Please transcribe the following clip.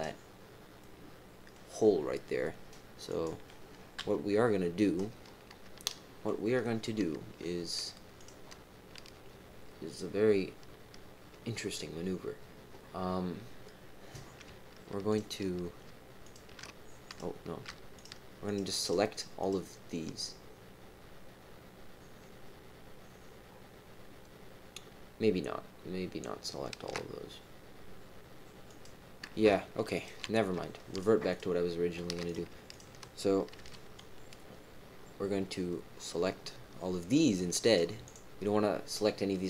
that hole right there. So what we are going to do is a very interesting maneuver. We're going to just select all of these. Maybe not select all of those. Yeah, okay, never mind. Revert back to what I was originally going to do. So we're going to select all of these instead. We don't want to select any of these